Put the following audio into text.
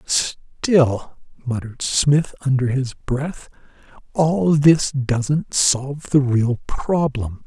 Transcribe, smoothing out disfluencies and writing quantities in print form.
"Still," muttered Smith under his breath, "all this doesn't solve the real problem.